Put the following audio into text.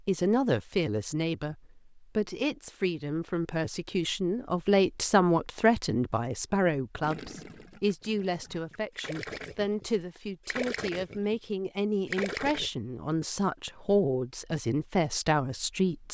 is another fearless neighbour, but its freedom from persecution, of late somewhat threatened by sparrow clubs, is due less to affection than to the futility of making any impression on such hordes as infest our streets.